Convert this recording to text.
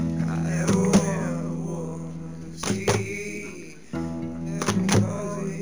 (no speech)